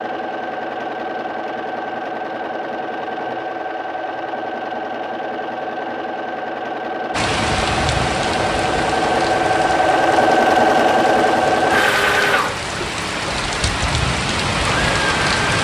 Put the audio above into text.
(no speech)